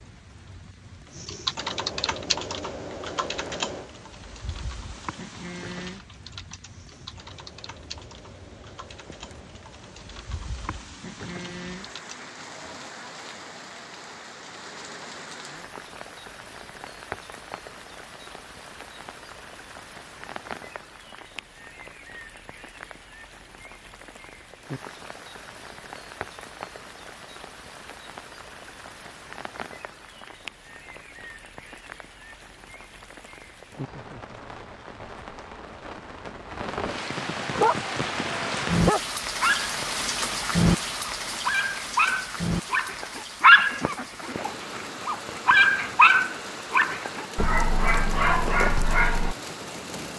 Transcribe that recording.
(no speech)